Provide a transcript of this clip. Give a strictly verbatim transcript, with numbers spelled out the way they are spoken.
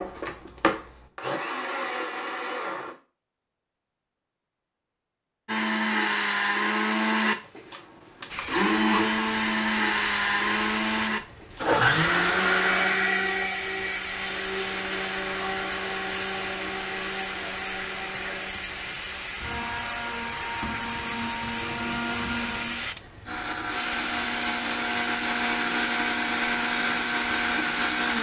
(no speech)